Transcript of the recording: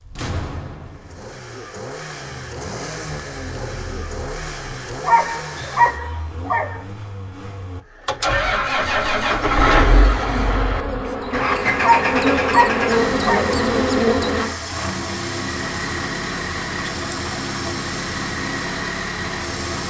(no speech)